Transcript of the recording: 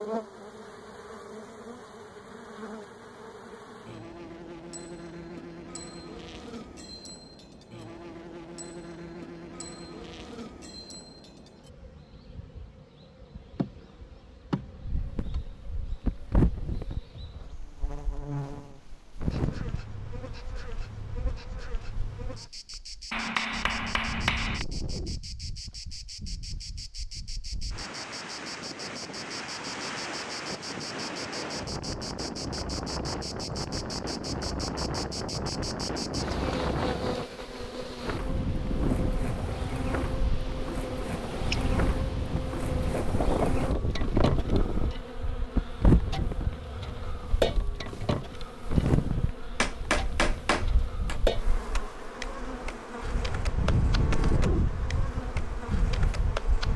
(no speech)